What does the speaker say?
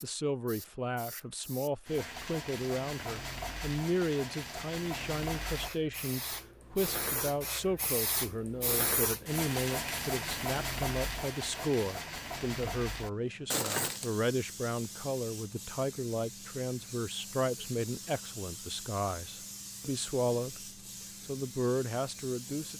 The silvery flash of small fish twinkled around her, and myriads of tiny shining crustaceans whisked about so close to her nose that at any moment she could have snapped them up by the score into her voracious mouth. The reddish-brown color with the tiger-like transverse stripes made an excellent disguise. Be swallowed, so the bird has to reduce